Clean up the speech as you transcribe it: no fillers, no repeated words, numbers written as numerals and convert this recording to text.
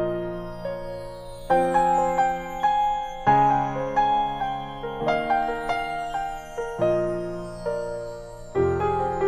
(no speech)